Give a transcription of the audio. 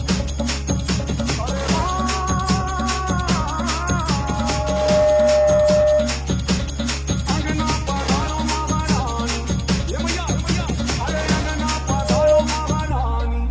(no speech)